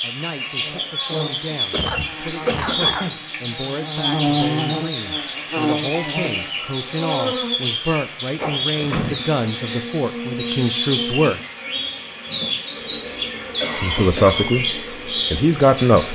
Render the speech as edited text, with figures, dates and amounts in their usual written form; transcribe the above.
At night, they took the throne down, put it in a coach, and bore it back to Bowling Green, where the whole king, coach and all, was burnt right in range of the guns of the fort where the king's troops were. Philosophically, if he's gotten up